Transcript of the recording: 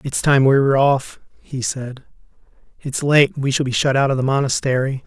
"It's time we were off," he said. "It's late. We shall be shut out of the monastery."